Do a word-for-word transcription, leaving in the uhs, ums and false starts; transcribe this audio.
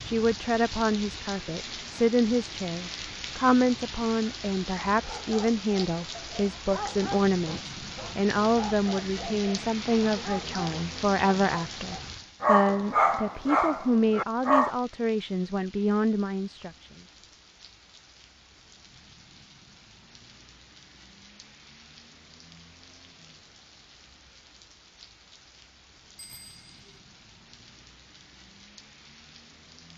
She would tread upon his carpet, sit in his chairs, comment upon, and perhaps even handle, his books and ornaments, and all of them would retain something of her charm forever after. The, the people who made all these alterations went beyond my instruction.